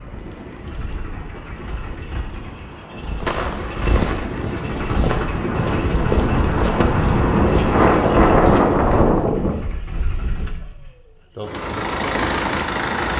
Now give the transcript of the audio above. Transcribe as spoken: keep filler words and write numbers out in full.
Doch.